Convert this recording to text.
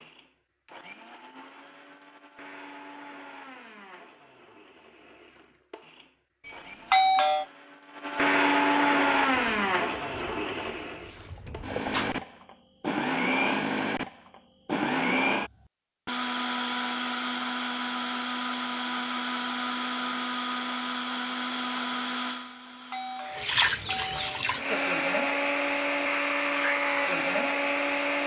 (no speech)